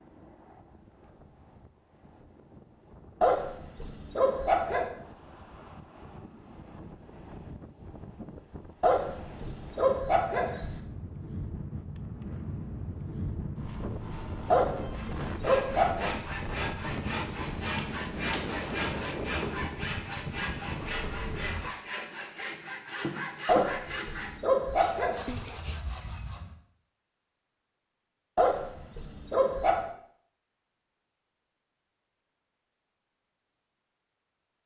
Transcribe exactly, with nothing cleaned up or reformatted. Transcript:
(no speech)